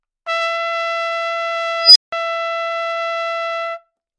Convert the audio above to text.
(no speech)